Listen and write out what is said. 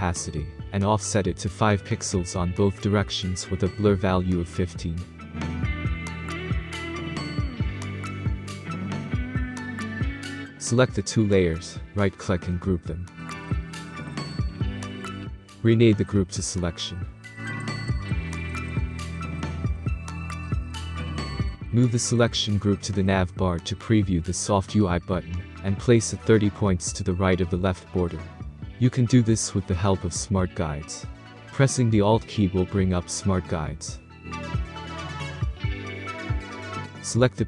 opacity, and offset it to 5 pixels on both directions with a blur value of 15. Select the 2 layers, right-click and group them. Rename the group to selection. Move the selection group to the nav bar to preview the soft UI button, and place it 30 points to the right of the left border. You can do this with the help of Smart Guides. Pressing the Alt key will bring up Smart Guides. Select the